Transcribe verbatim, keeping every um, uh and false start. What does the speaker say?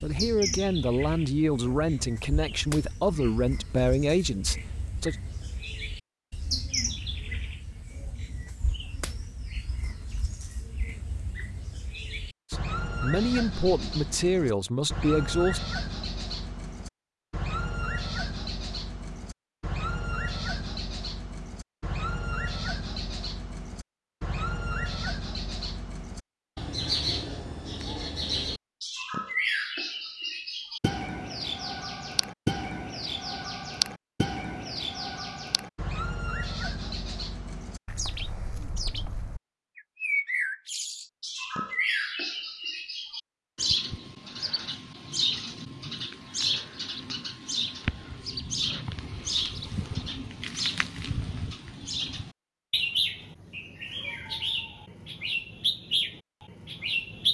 But here again, the land yields rent in connection with other rent-bearing agents. So many important materials must be exhausted.